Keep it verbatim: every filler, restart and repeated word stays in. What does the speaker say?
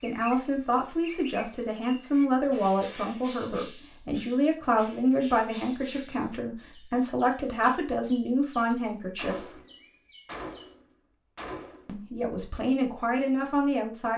Then Allison thoughtfully suggested a handsome leather wallet for Uncle Herbert, and Julia Cloud lingered by the handkerchief counter and selected half a dozen new fine handkerchiefs. Yet was plain and quiet enough on the outside